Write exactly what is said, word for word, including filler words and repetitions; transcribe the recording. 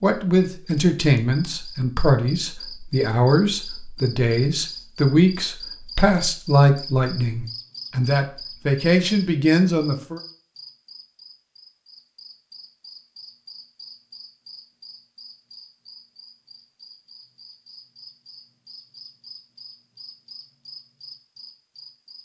What with entertainments and parties, the hours, the days, the weeks passed like lightning, and that vacation begins on the first.